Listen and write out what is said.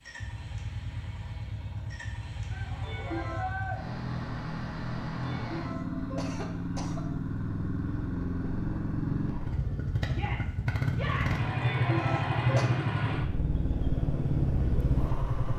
(no speech)